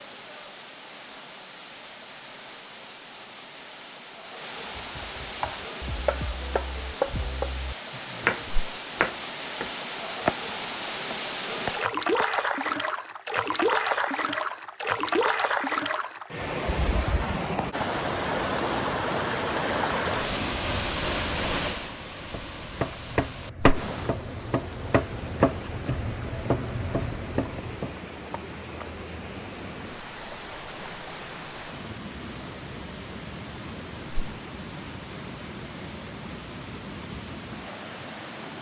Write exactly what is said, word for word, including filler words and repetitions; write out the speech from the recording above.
(no speech)